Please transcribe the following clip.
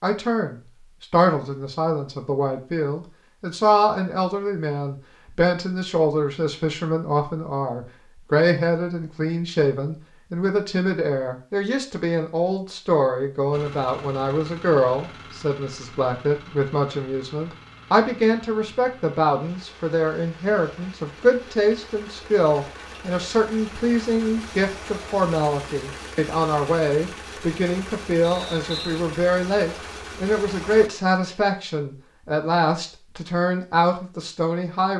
I turned, startled in the silence of the wide field, and saw an elderly man, bent in the shoulders as fishermen often are, gray-headed and clean-shaven, and with a timid air. "There used to be an old story going about when I was a girl," said Mrs. Blackett, with much amusement. "I began to respect the Bowdens for their inheritance of good taste and skill, and a certain pleasing gift of formality. On our way, beginning to feel as if we were very late, and it was a great satisfaction at last to turn out of the stony high